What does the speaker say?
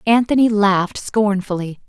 Anthony laughed scornfully.